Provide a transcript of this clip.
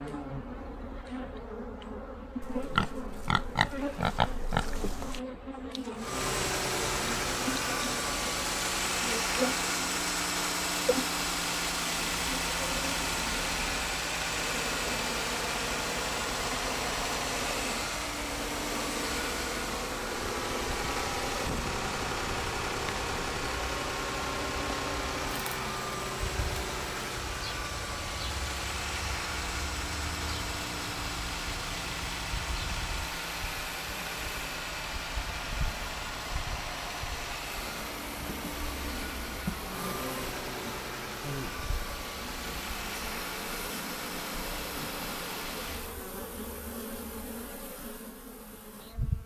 (no speech)